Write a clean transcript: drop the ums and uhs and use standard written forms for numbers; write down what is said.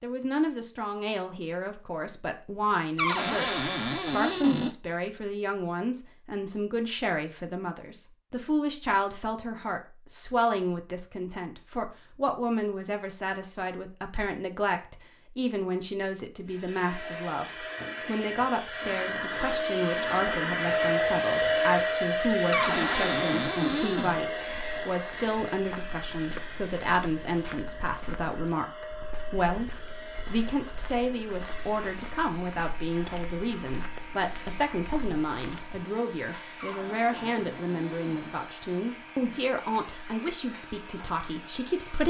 There was none of the strong ale here, of course, but wine and dessert, sparkling gooseberry for the young ones, and some good sherry for the mothers. The foolish child felt her heart swelling with discontent, for what woman was ever satisfied with apparent neglect, even when she knows it to be the mask of love? When they got upstairs, the question which Arthur had left unsettled, as to who was to be president and who vice, was still under discussion, so that Adam's entrance passed without remark. Well, thee canst say thee was ordered to come without being told the reason, but a second cousin of mine, a drovier, was a rare hand at remembering the Scotch tunes. Oh, dear aunt, I wish you'd speak to Totty. She keeps putting